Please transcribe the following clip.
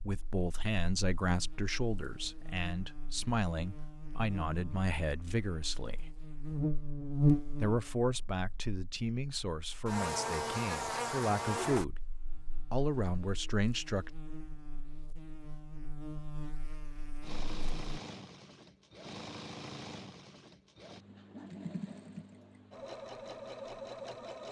With both hands I grasped her shoulders, and, smiling, I nodded my head vigorously. They were forced back to the teeming source from whence they came, for lack of food. All around were strange structures.